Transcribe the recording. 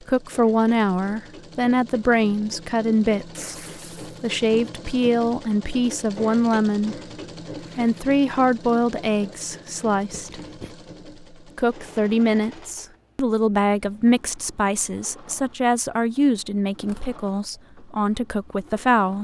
Cook for 1 hour, then add the brains cut in bits, the shaved peel and piece of 1 lemon, and 3 hard-boiled eggs sliced. Cook 30 minutes. A little bag of mixed spices, such as are used in making pickles, on to cook with the fowl.